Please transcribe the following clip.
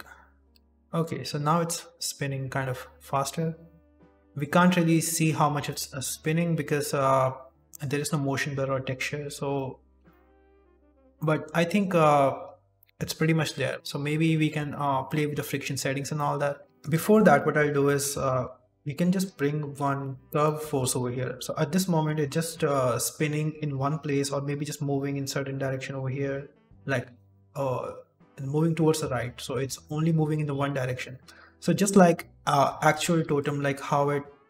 Okay, so now it's spinning kind of faster. We can't really see how much it's spinning because there is no motion blur or texture. So, but I think it's pretty much there. So maybe we can play with the friction settings and all that. Before that, what I'll do is we can just bring one curve force over here. So at this moment, it's just spinning in one place, or maybe just moving in certain direction over here, like moving towards the right. So it's only moving in the one direction. So just like actual totem, like how it